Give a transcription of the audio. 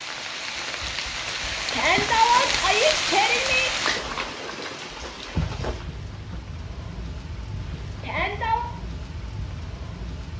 $10? Are you kidding me? $10?